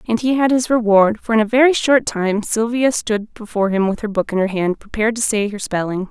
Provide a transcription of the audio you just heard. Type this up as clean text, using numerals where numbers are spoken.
and he had his reward, for in a very short time Sylvia stood before him with her book in her hand, prepared to say her spelling.